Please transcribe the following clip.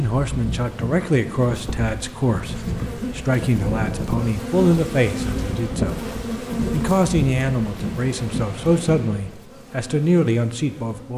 Horseman shot directly across Tad's course, striking the lad's pony full in the face as he did so, and causing the animal to brace himself so suddenly as to nearly unseat both